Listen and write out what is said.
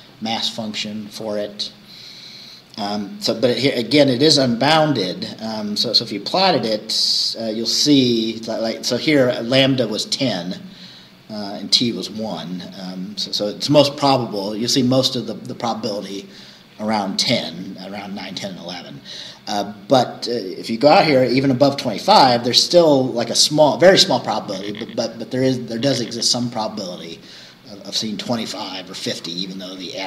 mass function for it. But here, again, it is unbounded. So if you plotted it, you'll see, so here lambda was 10 and t was 1. So it's most probable, you'll see most of the probability around 10, around 9, 10, and 11. But if you go out here, even above 25, there's still like a very small probability, but there does exist some probability of seeing 25 or 50, even though the